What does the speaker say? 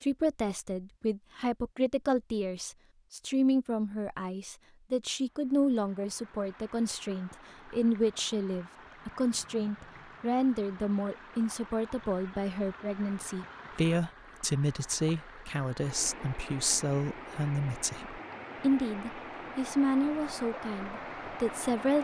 She protested with hypocritical tears streaming from her eyes that she could no longer support the constraint in which she lived, a constraint rendered the more insupportable by her pregnancy. Fear, timidity, cowardice, and pusillanimity. Indeed, his manner was so kind that several